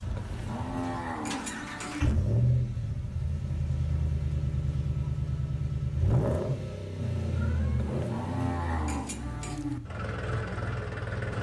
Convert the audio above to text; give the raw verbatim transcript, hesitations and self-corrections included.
(no speech)